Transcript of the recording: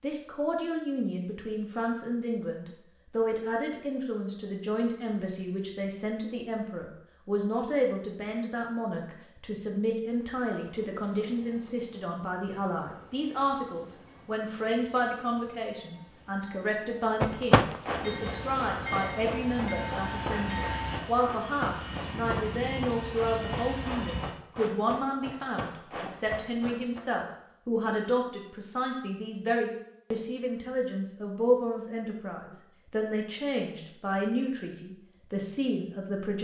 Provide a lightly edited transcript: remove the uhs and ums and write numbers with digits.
This cordial union between France and England, though it added influence to the joint embassy which they sent to the Emperor, was not able to bend that monarch to submit entirely to the conditions insisted on by the allies. These articles, when framed by the Convocation and corrected by the king, were subscribed by every member of that assembly, while perhaps neither there nor throughout the whole kingdom could one man be found, except Henry himself, who had adopted precisely these very receive intelligence of Bourbon's enterprise, than they changed, by a new treaty, the scene of the projected war.